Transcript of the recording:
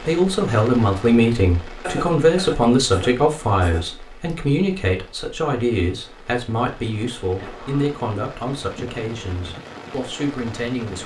They also held a monthly meeting to converse upon the subject of fires and communicate such ideas as might be useful in their conduct on such occasions. While superintending this